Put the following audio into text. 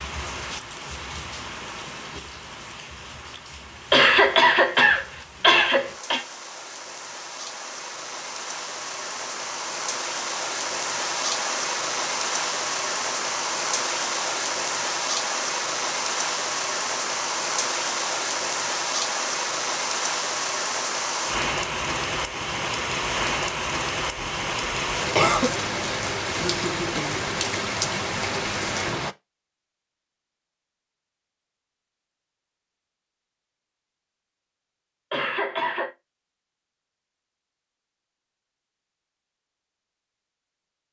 (no speech)